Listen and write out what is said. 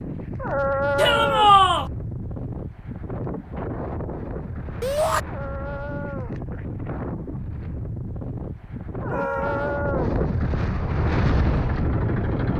Kill them all! What?